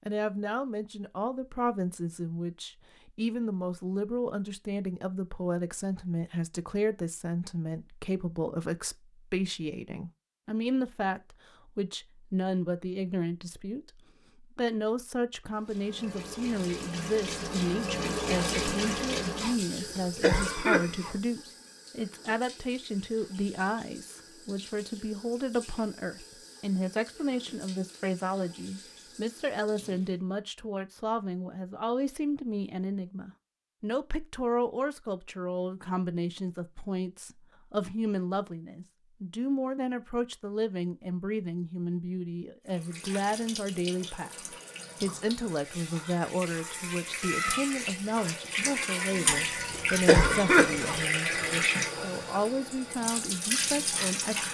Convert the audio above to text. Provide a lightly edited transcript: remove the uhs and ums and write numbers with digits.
And I have now mentioned all the provinces in which even the most liberal understanding of the poetic sentiment has declared this sentiment capable of expatiating. I mean the fact, which none but the ignorant dispute, that no such combinations of scenery exist in nature as the painter of genius has in his power to produce. Its adaptation to the eyes, which were to behold it upon earth. In his explanation of this phraseology, Mr. Ellison did much towards solving what has always seemed to me an enigma. No pictorial or sculptural combinations of points of human loveliness do more than approach the living and breathing human beauty as it gladdens our daily path. His intellect was of that order to which the attainment of knowledge is less a labor than a necessity of human position. There will always be found a defect or an